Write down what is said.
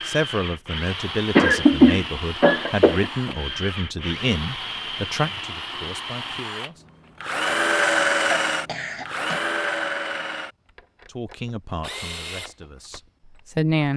Several of the notabilities of the neighbourhood had ridden or driven to the inn, attracted of course by curiosity. Talking apart from the rest of us, said Nan.